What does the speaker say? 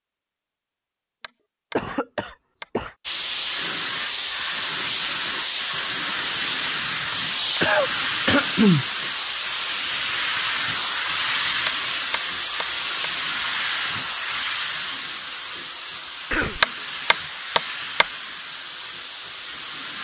(no speech)